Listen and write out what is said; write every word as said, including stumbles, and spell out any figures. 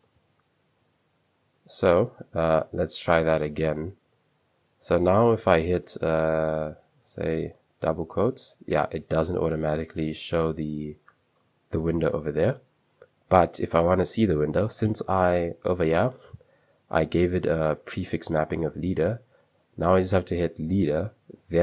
So uh, let's try that again. So now if I hit, uh, say, double quotes, yeah, it doesn't automatically show the the window over there. But if I want to see the window, since I, over here, I gave it a prefix mapping of leader, now I just have to hit leader, then